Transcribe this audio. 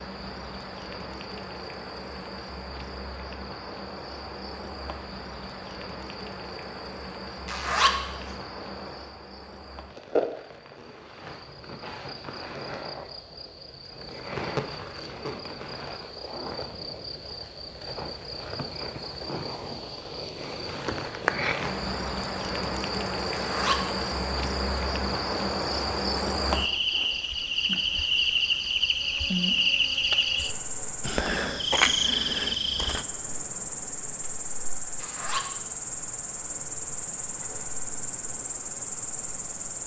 (no speech)